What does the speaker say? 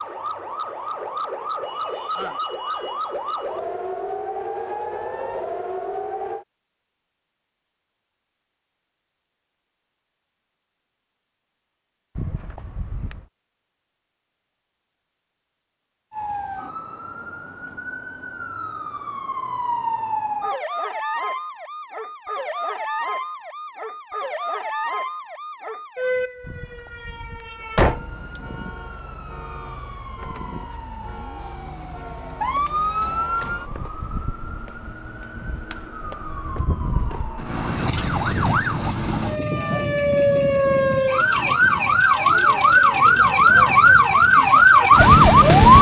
(no speech)